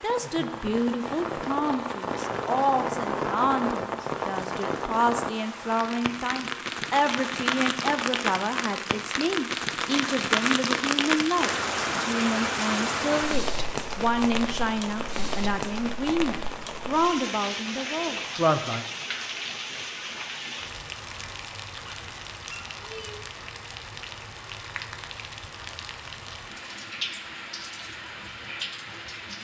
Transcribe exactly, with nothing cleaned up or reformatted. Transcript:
There stood beautiful palm trees, oaks and plantains. There stood parsley and flowering thyme. Every tree and every flower had its name, each of them was a human life. Human hands still lived, one in China and another in Greenland, round about in the world. Frontline.